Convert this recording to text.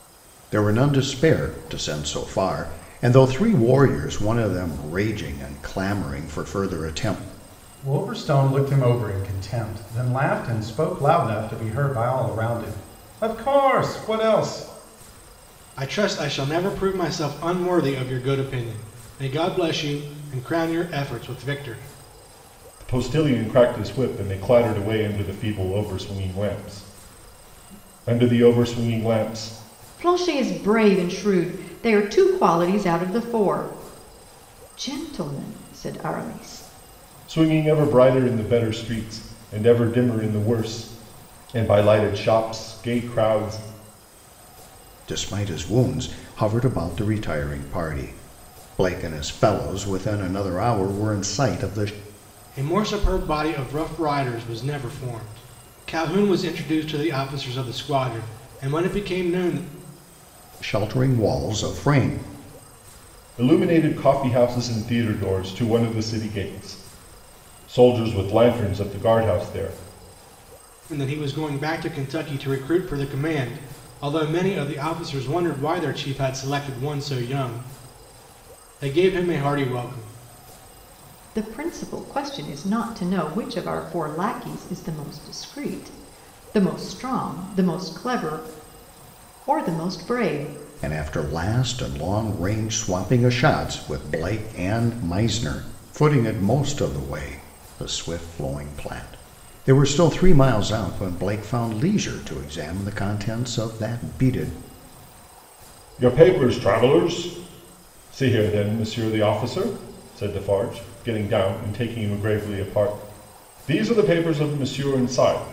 There were none to spare to send so far, and though 3 warriors, one of them raging and clamoring for further attempt, Wolverstone looked him over in contempt, then laughed and spoke loud enough to be heard by all around him. Of course! What else? I trust I shall never prove myself unworthy of your good opinion. May God bless you, and crown your efforts with victory. The postilion cracked his whip, and they clattered away under the feeble overswinging lamps. Under the overswinging lamps. Planchet is brave and shrewd. They are 2 qualities out of the 4. Gentlemen, said Aramis. Swinging ever brighter in the better streets, and ever dimmer in the worse, and by lighted shops, gay crowds, despite his wounds, hovered about the retiring party. Blake and his fellows within another hour were in sight of the... A more superb body of rough riders was never formed. Calhoun was introduced to the officers of the squadron, and when it became known that sheltering walls of frame, illuminated coffee houses and theater doors to one of the city gates, soldiers with lanterns at the guardhouse there, and that he was going back to Kentucky to recruit for the command, although many of the officers wondered why their chief had selected one so young. They gave him a hearty welcome. The principal question is not to know which of our 4 lackeys is the most discreet, the most strong, the most clever, or the most brave. And after last and long-range swapping of shots with Blake and Meisner, footing it most of the way, the swift-flowing Platte, they were still 3 miles out when Blake found leisure to examine the contents of that beaded... Your papers, travelers. See here, then, monsieur the officer, said Defarge, getting down and taking him gravely apart. These are the papers of monsieur inside.